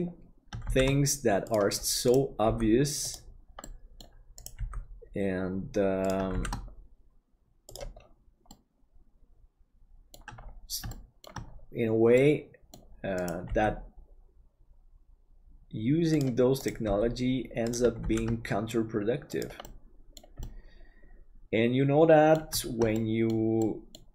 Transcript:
things that are so obvious, and in a way that using those technology ends up being counterproductive. And you know that when you